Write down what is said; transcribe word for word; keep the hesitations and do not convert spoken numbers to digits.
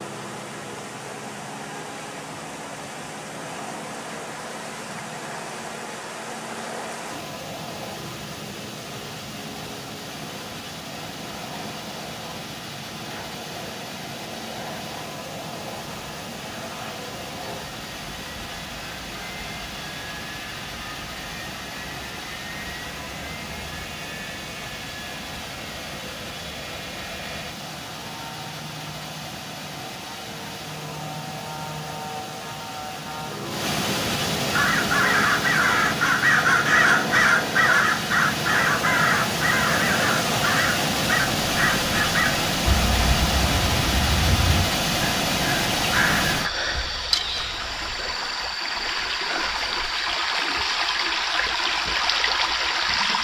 (no speech)